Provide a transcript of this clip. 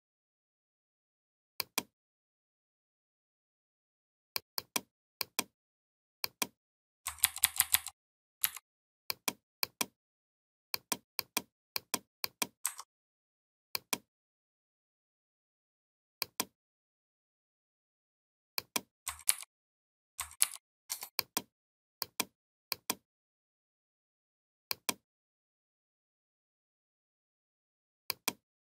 (no speech)